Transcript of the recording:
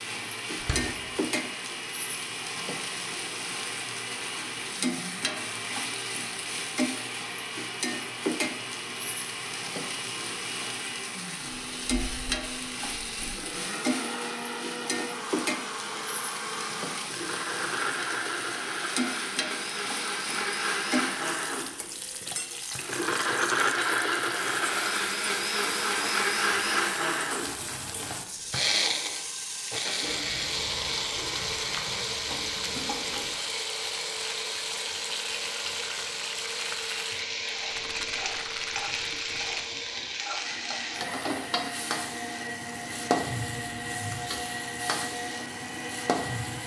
(no speech)